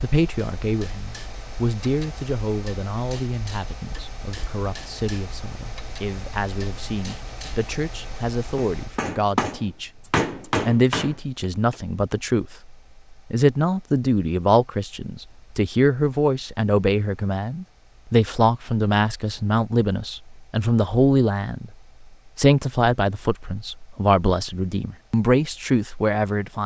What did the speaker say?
The patriarch Abraham was dearer to Jehovah than all the inhabitants of the corrupt city of Sodom. If, as we have seen, the Church has authority from God to teach, and if she teaches nothing but the truth, is it not the duty of all Christians to hear her voice and obey her command? They flocked from Damascus and Mount Libanus, and from the Holy Land, sanctified by the footprints of our blessed Redeemer, embraced truth wherever it finds